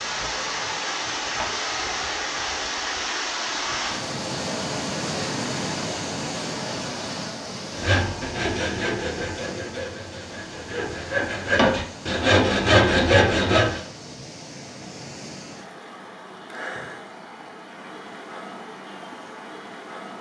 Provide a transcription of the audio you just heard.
(no speech)